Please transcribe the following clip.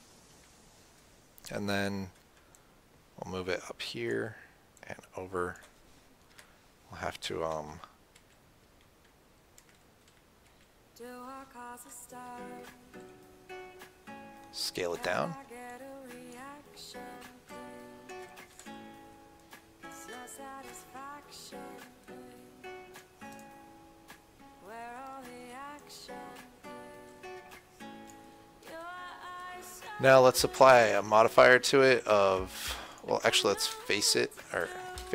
And then we'll move it up here and over. We'll have to scale it down. Now let's apply a modifier to it of, well, actually let's face it, or